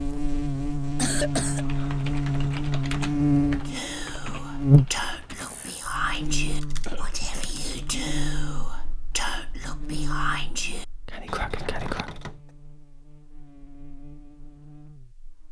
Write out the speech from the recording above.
Don't look behind you. Whatever you do, don't look behind you. Candy cracker, candy cracker.